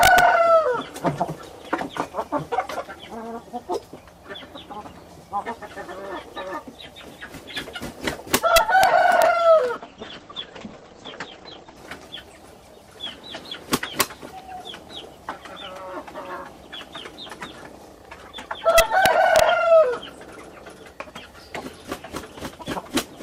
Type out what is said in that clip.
(no speech)